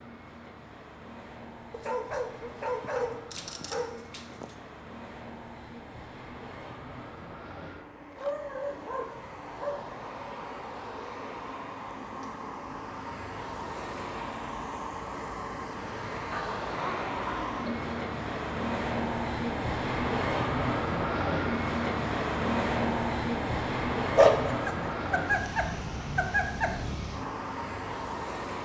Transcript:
(no speech)